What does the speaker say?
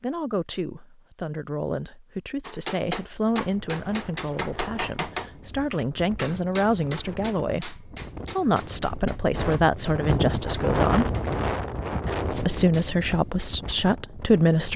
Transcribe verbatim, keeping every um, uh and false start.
"Then I'll go too," thundered Roland, who, truth to say, had flown into an uncontrollable passion, startling Jenkins and arousing Mister Galloway. "I'll not stop in a place where that sort of injustice goes on." As soon as her shop was shut, to administer